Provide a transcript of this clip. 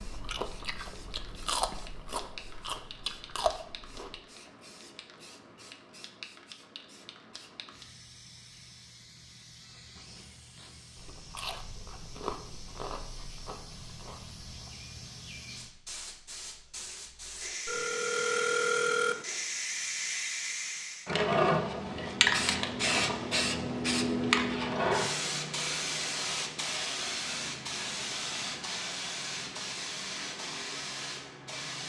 (no speech)